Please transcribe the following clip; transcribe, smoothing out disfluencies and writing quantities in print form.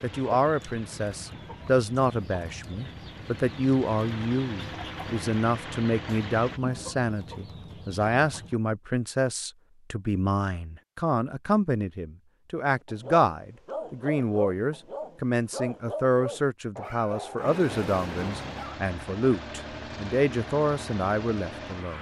that you are a princess does not abash me, but that you are you is enough to make me doubt my sanity, as I ask you, my princess, to be mine." Khan accompanied him to act as guide. The green warriors, commencing a thorough search of the palace for other Zidongans and for loot, and Dejah Thoris and I were left alone.